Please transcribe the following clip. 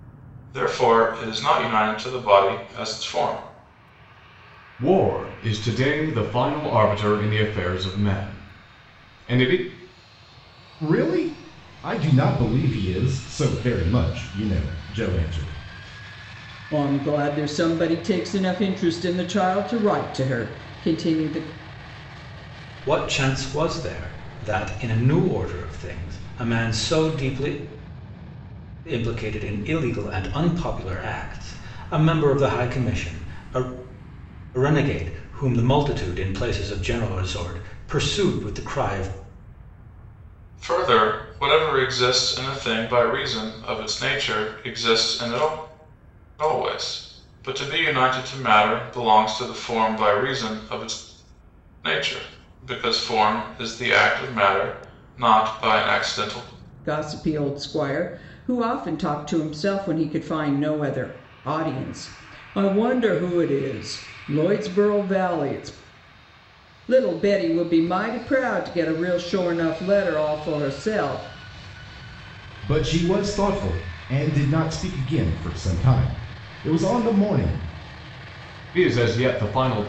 Therefore, it is not united to the body as its form. War is today the final arbiter in the affairs of men. And it... Really? I do not believe he is, so very much, you know, Joe answered. Well, I'm glad there's somebody takes enough interest in the child to write to her, continued the... What chance was there that, in a new order of things, a man so deeply implicated in illegal and unpopular acts, a member of the High Commission, a renegade whom the multitude in places of general resort pursued with the cry of... Further, whatever exists in a thing by reason of its nature exists in it always. But to be united to matter belongs to the form by reason of its nature, because form is the act of matter, not by an accidental... Gossipy old squire, who often talked to himself when he could find no other audience. I wonder who it is. Lloydsboro Valley. It's... Little Betty would be mighty proud to get a real sure enough letter all for herself. But she was thoughtful, and did not speak again for some time. It was on the morning. It is as yet the final